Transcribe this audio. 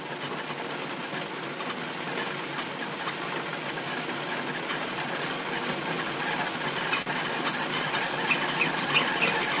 (no speech)